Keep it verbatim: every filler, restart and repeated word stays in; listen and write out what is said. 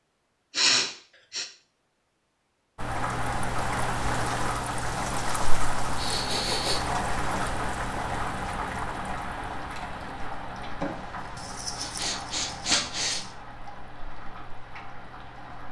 (no speech)